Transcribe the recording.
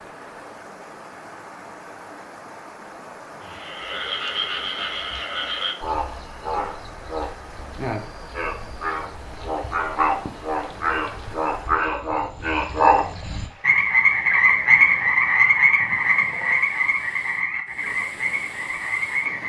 (no speech)